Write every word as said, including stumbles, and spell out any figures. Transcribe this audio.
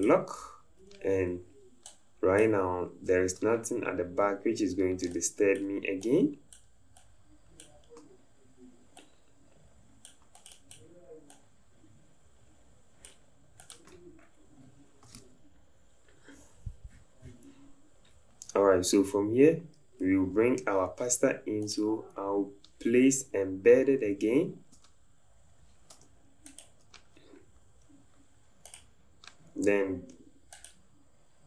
lock, and right now there is nothing at the back which is going to disturb me again. Alright, so from here we will bring our pasta into our place embedded again. Then